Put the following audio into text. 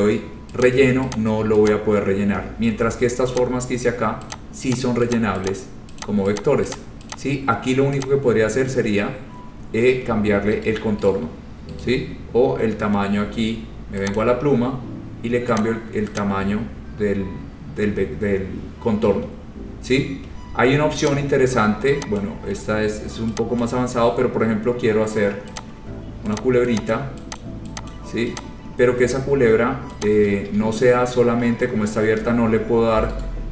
doy relleno no lo voy a poder rellenar, mientras que estas formas que hice acá sí son rellenables como vectores, ¿sí? Aquí lo único que podría hacer sería cambiarle el contorno, ¿sí? O el tamaño. Aquí me vengo a la pluma y le cambio el tamaño del contorno, ¿sí? Hay una opción interesante, bueno, esta es un poco más avanzado, pero por ejemplo quiero hacer una culebrita, ¿sí? Pero que esa culebra no sea solamente como está abierta, no le puedo dar